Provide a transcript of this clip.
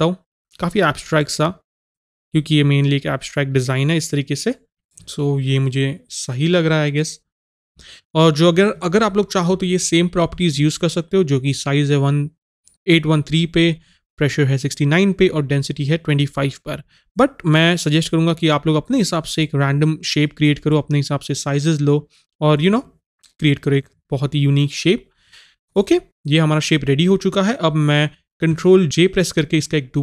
सकता हूँ। काफ़ी एब्स्ट्रैक्ट सा, क्योंकि ये मेनली एक एब्स्ट्रैक्ट डिज़ाइन है इस तरीके से। सो ये मुझे सही लग रहा है आई गेस। और जो अगर आप लोग चाहो तो ये सेम प्रॉपर्टीज़ यूज़ कर सकते हो, जो कि साइज़ है 1813 पे, प्रेशर है 69 पे और डेंसिटी है 25 पर। बट मैं सजेस्ट करूँगा कि आप लोग अपने हिसाब से एक रैंडम शेप क्रिएट करो, अपने हिसाब से साइजेस लो और क्रिएट करो एक बहुत ही यूनिक शेप। ओके, ये हमारा शेप रेडी हो चुका है। अब मैं Ctrl J प्रेस करके इसका एक